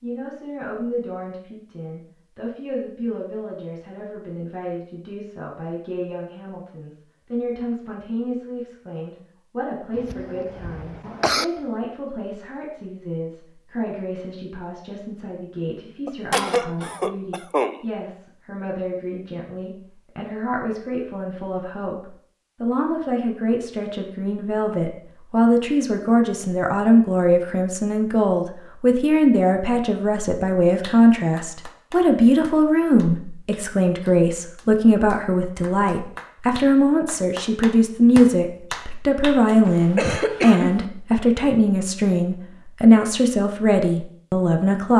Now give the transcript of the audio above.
He no sooner opened the door and peeped in, though few of the Beulah villagers had ever been invited to do so by the gay young Hamiltons, than your tongue spontaneously exclaimed, "What a place for good times!" "What a delightful place Heartsease is!" cried Grace as she paused just inside the gate to feast her eyes upon its beauty. "Yes," her mother agreed gently, and her heart was grateful and full of hope. The lawn looked like a great stretch of green velvet, while the trees were gorgeous in their autumn glory of crimson and gold, with here and there a patch of russet by way of contrast. "What a beautiful room!" exclaimed Grace, looking about her with delight. After a moment's search she produced the music, picked up her violin, and, after tightening a string, announced herself ready. 11 o'clock.